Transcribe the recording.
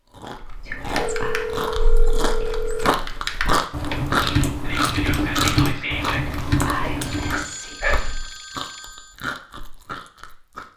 (no speech)